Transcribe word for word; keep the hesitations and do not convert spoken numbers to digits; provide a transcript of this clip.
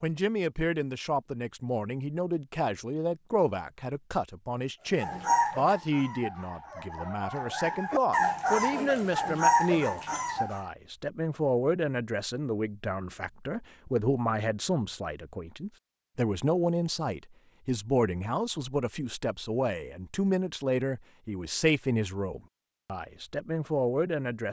When Jimmy appeared in the shop the next morning, he noted casually that Grovak had a cut upon his chin, but he did not give the matter a second thought. "Good evening, Mister McNeil," said I, stepping forward and addressing the Wigtown factor, with whom I had some slight acquaintance. There was no one in sight. His boarding-house was but a few steps away, and two minutes later he was safe in his room. I, stepping forward and addressing